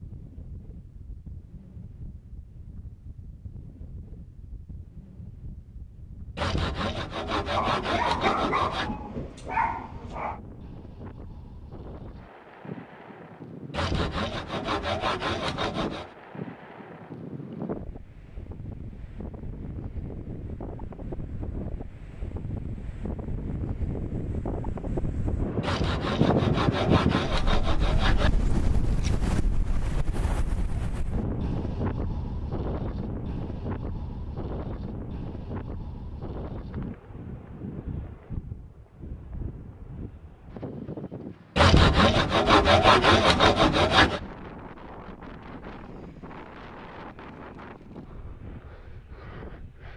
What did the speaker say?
(no speech)